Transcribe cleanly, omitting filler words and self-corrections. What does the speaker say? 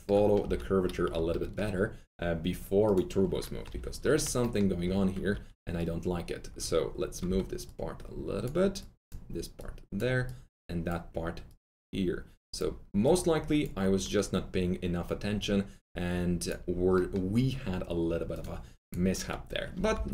follow the curvature a little bit better before we turbo smooth, because there's something going on here and I don't like it. So let's move this part a little bit, this part there, and that part here. So most likely I was just not paying enough attention and we had a little bit of a mishap there, but